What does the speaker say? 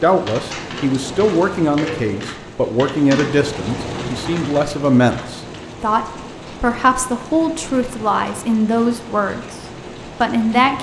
Doubtless, he was still working on the case, but working at a distance, he seemed less of a menace. Thought, perhaps the whole truth lies in those words. But in that